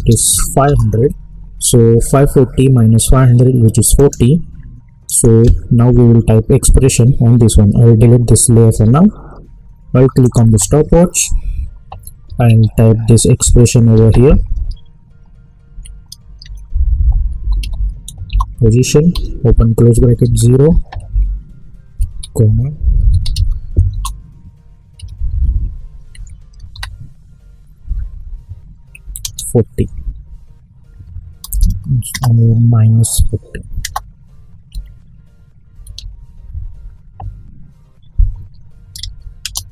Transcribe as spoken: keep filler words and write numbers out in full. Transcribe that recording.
is five hundred. So five hundred forty minus five hundred, which is forty. So now we will type expression on this one. I will delete this layer for now. I'll click on the stopwatch and type this expression over here. Position, open close bracket, zero, comma, forty, and minus forty.